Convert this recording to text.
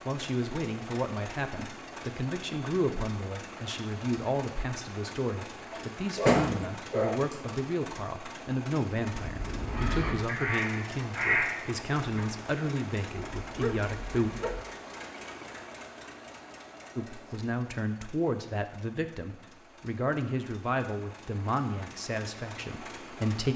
While she was waiting for what might happen, the conviction grew upon Moore as she reviewed all the past of the story that these phenomena were the work of the real Carl and of no vampire. He took his offered hand mechanically, his countenance utterly vacant with idiotic doubt. Was now turned towards that of the victim, regarding his revival with demoniac satisfaction, and taking